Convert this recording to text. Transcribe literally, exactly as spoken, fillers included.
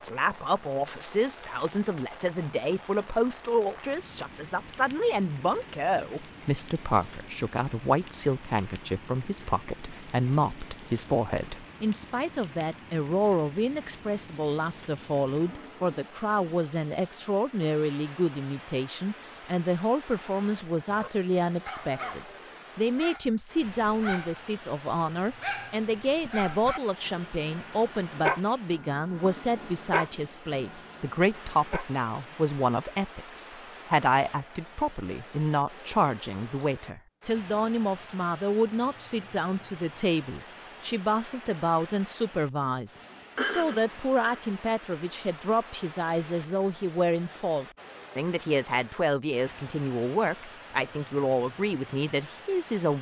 Slap up offices, thousands of letters a day full of postal orders, shuts us up suddenly, and bunko. Mister Parker shook out a white silk handkerchief from his pocket and mopped his forehead. In spite of that, a roar of inexpressible laughter followed, for the crowd was an extraordinarily good imitation, and the whole performance was utterly unexpected. They made him sit down in the seat of honor, and again a bottle of champagne, opened but not begun, was set beside his plate. The great topic now was one of ethics. Had I acted properly in not charging the waiter? Teldoniemov's mother would not sit down to the table. She bustled about and supervised. He saw that poor Akim Petrovich had dropped his eyes as though he were in fault. That he has had twelve years continual work, I think you'll all agree with me that his is a